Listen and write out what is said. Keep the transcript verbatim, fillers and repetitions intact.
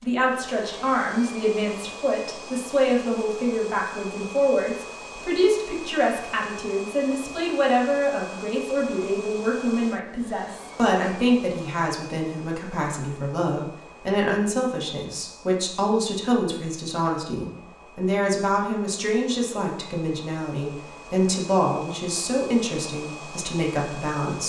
The outstretched arms, the advanced foot, the sway of the whole figure backwards and forwards, produced picturesque attitudes and displayed whatever of grace or beauty the workwoman might possess. But I think that he has within him a capacity for love, and an unselfishness, which almost atones for his dishonesty, and there is about him a strange dislike to conventionality, and to law which is so interesting as to make up the balance.